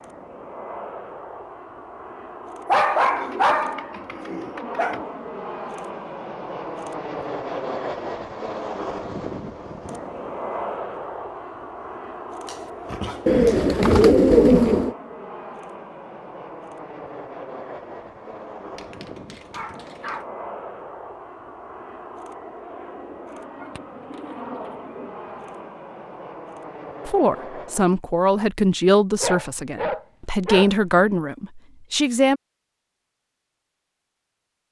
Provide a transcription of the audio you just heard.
Some coral had congealed the surface again, had gained her garden room. She examined